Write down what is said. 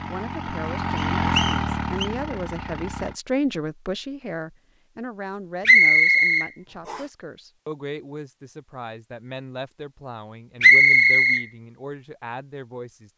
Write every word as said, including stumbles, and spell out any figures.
One of the pair was John Atkins, and the other was a heavy-set stranger with bushy hair and a round red nose and mutton-chopped whiskers. So great was the surprise that men left their plowing and women their weeding in order to add their voices